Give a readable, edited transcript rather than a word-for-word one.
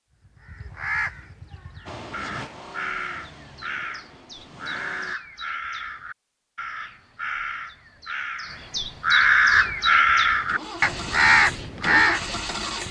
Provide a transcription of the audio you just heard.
(no speech)